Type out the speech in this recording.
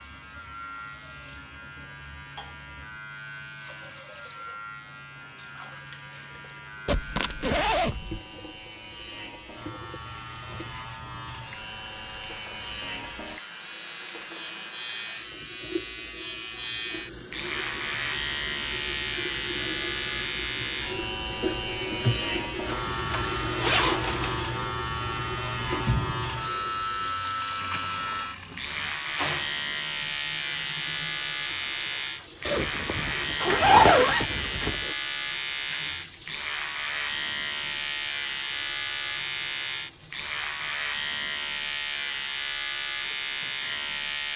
(no speech)